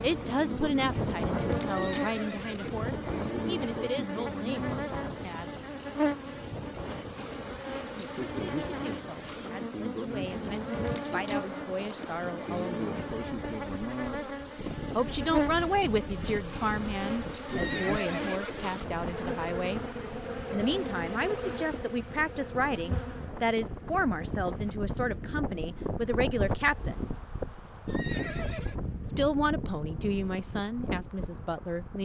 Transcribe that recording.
It does put an appetite into a fellow riding behind a horse, even if it is an old lame one, thought Tad. He could do so. Tad slipped away and went home to fight out his boyish sorrow all alone. "Hope she don't run away with you," jeered the farmhand, as boy and horse passed out into the highway. "In the meantime, I would suggest that we practice riding, that is, form ourselves into a sort of company with a regular captain." "Still want a pony, do you, my son?" asked Mrs. Butler, leaning